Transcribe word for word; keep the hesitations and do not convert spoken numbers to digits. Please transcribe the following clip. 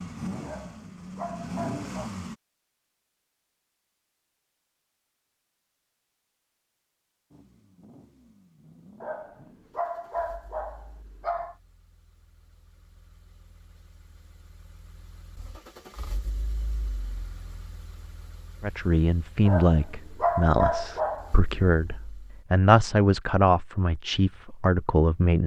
Treachery and fiend-like malice procured, and thus I was cut off from my chief article of maintenance.